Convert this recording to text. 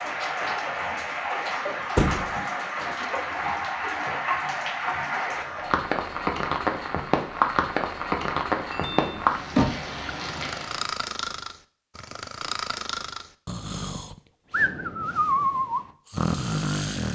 (no speech)